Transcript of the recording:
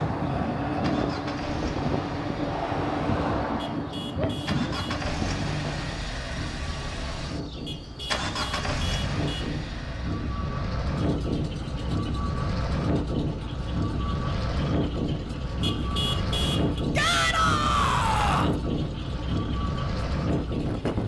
(no speech)